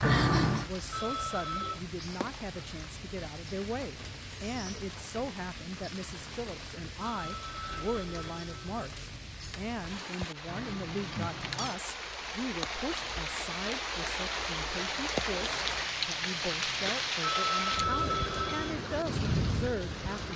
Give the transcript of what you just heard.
It was so sudden we did not have a chance to get out of their way, and it so happened that Mrs. Phillips and I were in their line of march, and when the one in the lead got to us, we were pushed aside with such impatient force that we both fell over on the counter. And it does look absurd after